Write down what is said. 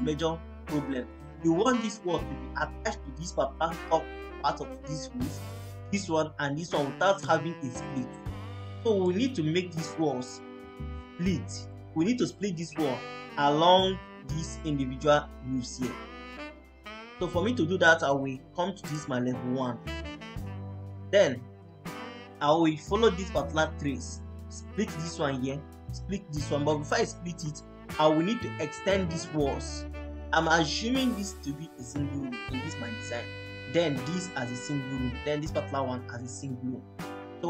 major problem. You want this wall to be attached to this top part of this roof, this one and this one, without having a split. So we need to make these walls split. We need to split this wall along these individual roofs here. So for me to do that, I will come to this my level 1. Then I will follow this particular trace, split this one here, split this one. But before I split it, I will need to extend these walls. I'm assuming this to be a single room in this my design. Then this as a single room. Then this particular one as a single room. So